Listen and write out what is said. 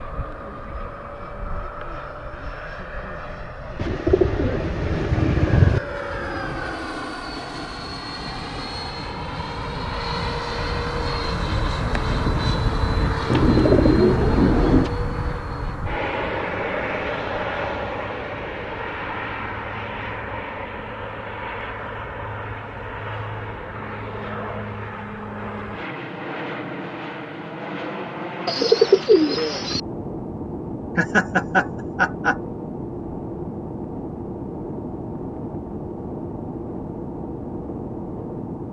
(no speech)